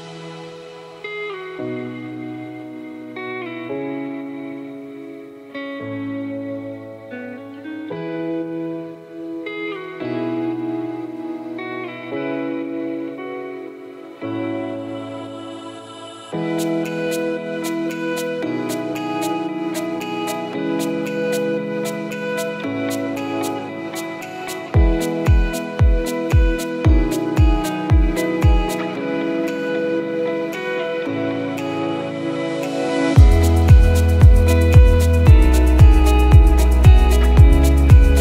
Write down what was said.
(no speech)